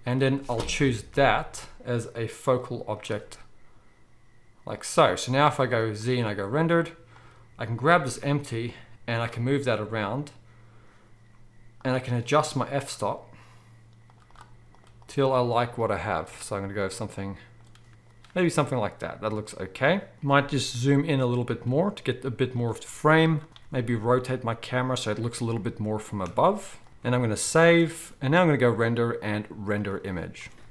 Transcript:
And then I'll choose that as a focal object, like so. So now if I go Z and I go rendered, I can grab this empty and I can move that around, and I can adjust my f-stop till I like what I have. So I'm going to go something, maybe something like that. That looks okay. Might just zoom in a little bit more to get a bit more of the frame. Maybe rotate my camera so it looks a little bit more from above. And I'm going to save, and now I'm going to go render and render image.